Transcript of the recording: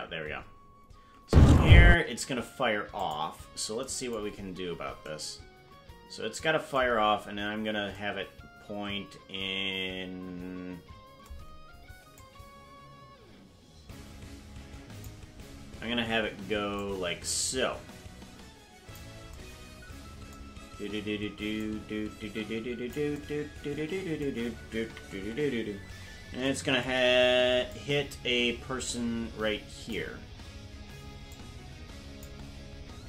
There we go. So here, it's going to fire off. So let's see what we can do about this. So it's got to fire off, and then I'm going to have it point in... I'm going to have it go like so. And it's going to hit a person right here.